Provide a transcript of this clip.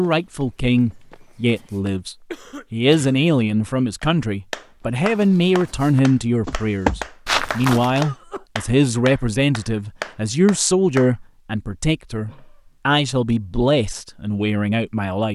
rightful king yet lives. He is an alien from his country, but heaven may return him to your prayers. Meanwhile, as his representative, as your soldier and protector, I shall be blessed in wearing out my life.